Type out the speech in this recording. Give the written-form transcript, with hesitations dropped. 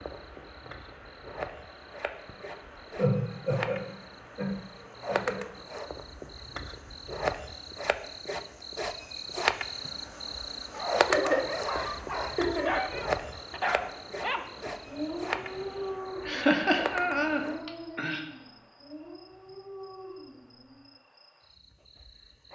(no speech)